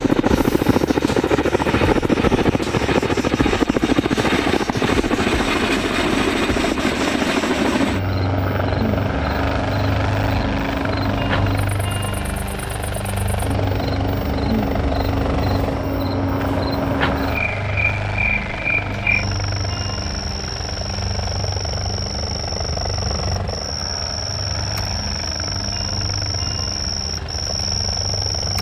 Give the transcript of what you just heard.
(no speech)